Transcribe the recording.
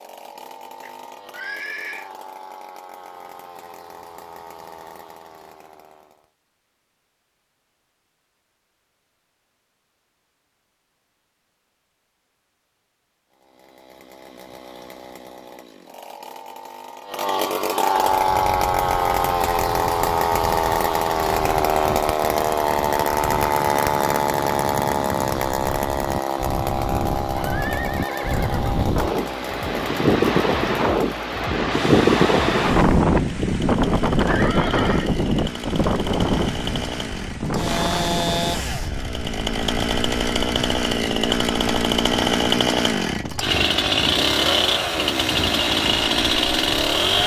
(no speech)